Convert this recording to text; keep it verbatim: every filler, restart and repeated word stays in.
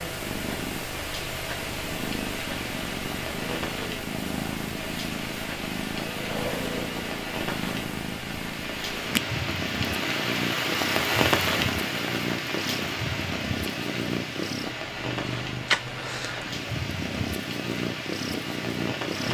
(no speech)